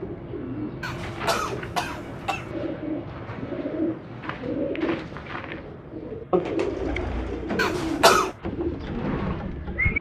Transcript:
(no speech)